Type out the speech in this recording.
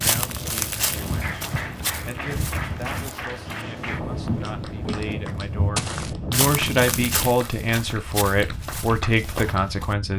down to everywhere. And if that was false to me, it must not be laid at my door, nor should I be called to answer for it or take the consequences.